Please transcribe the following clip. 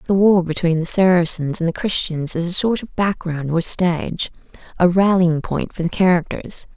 The war between the Saracens and the Christians as a sort of background or stage, a rallying point for the characters.